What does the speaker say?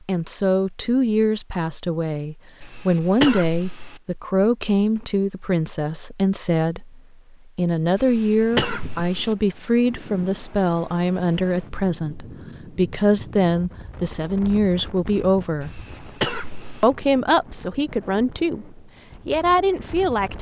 And so 2 years passed away, when one day the Crow came to the Princess and said, "In another year I shall be freed from the spell I am under at present, because then the 7 years will be over." Woke him up so he could run too. Yet I didn't feel like